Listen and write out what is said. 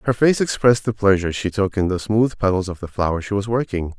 Her face expressed the pleasure she took in the smooth petals of the flower she was working.